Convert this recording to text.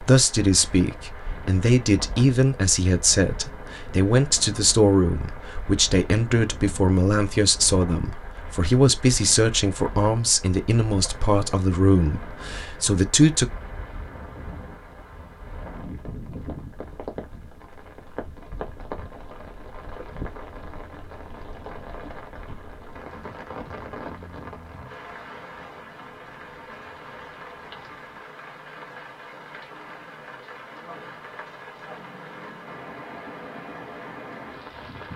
Thus did he speak, and they did even as he had said. They went to the storeroom, which they entered before Melanthius saw them, for he was busy searching for arms in the innermost part of the room. So the two took